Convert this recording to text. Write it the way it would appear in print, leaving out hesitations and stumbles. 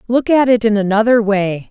Look at it in another way.